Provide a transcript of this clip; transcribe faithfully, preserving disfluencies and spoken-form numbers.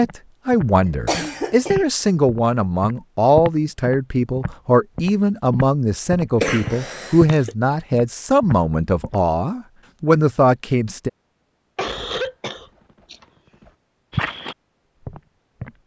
I wonder, is there a single one among all these tired people, or even among the cynical people, who has not had some moment of awe when the thought came st-